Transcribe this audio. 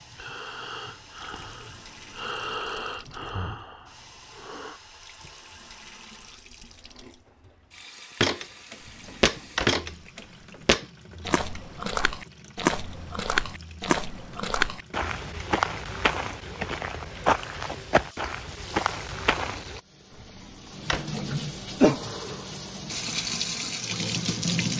(no speech)